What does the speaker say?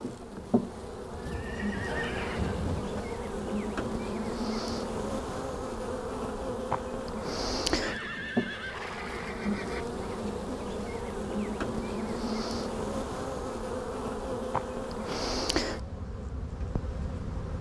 (no speech)